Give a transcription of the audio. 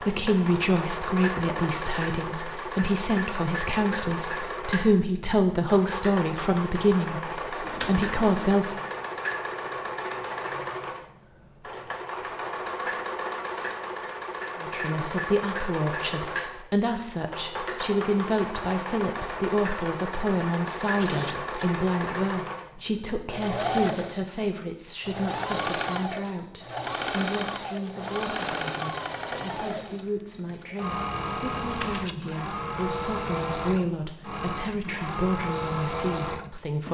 The king rejoiced greatly at these tidings, and he sent for his councillors, to whom he told the whole story from the beginning. And he caused patroness of the apple orchard, and as such she was invoked by Phillips, the author of a poem on cider, in blank verse. She took care too that her favourites should not suffer from drought, and brought streams of water for them, that the thirsty roots might drink. With New India was Sovereign Greenlod, a territory bordering on the sea. Nothing for